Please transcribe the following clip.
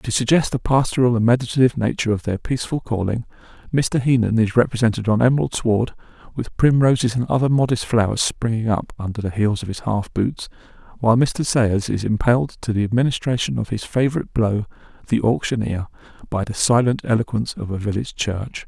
To suggest the pastoral and meditative nature of their peaceful calling, Mr. Heenan is represented on emerald sward, with primroses and other modest flowers springing up under the heels of his half-boots, while Mr. Sayers is impelled to the administration of his favourite blow, the auctioneer, by the silent eloquence of a village church.